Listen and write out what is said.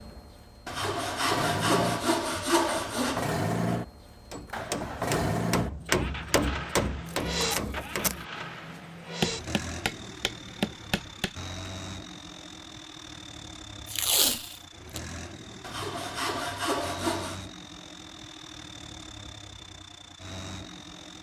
(no speech)